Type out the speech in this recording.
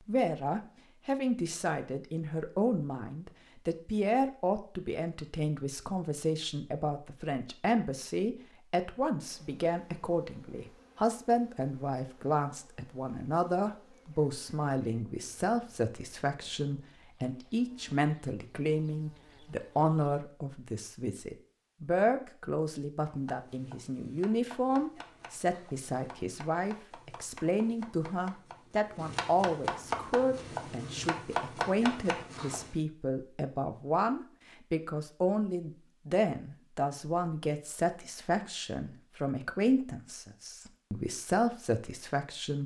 Vera, having decided in her own mind that Pierre ought to be entertained with conversation about the French embassy, at once began accordingly. Husband and wife glanced at one another, both smiling with self-satisfaction and each mentally claiming the honor of this visit. Berg, closely buttoned up in his new uniform, sat beside his wife, explaining to her that one always could and should be acquainted with people above one, because only then does one get satisfaction from acquaintances. With self-satisfaction